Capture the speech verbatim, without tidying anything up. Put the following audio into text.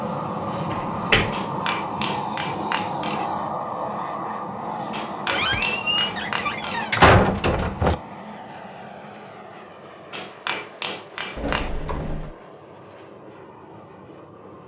(no speech)